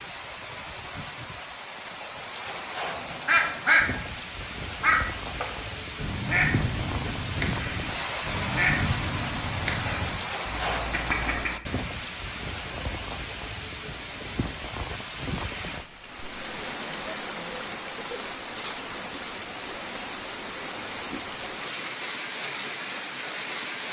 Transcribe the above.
(no speech)